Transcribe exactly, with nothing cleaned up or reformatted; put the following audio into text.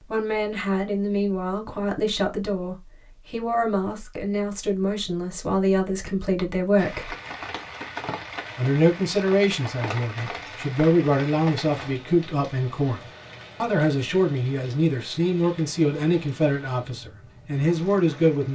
One man had, in the meanwhile, quietly shut the door. He wore a mask and now stood motionless while the others completed their work. Under no consideration, said Morgan, should Beauregard allow himself to be cooped up in corn. Father has assured me he has neither seen nor concealed any Confederate officer, and his word is good with me.